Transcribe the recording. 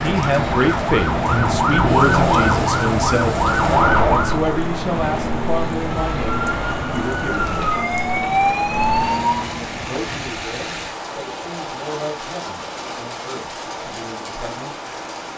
He had great faith in the sweet words of Jesus when he said, "Whatsoever ye shall ask the Father in my name, he will give it to you." Those who were there said things more about heaven than earth, being in heaven